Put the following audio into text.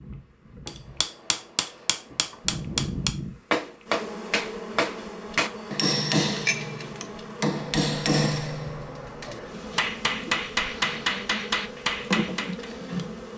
(no speech)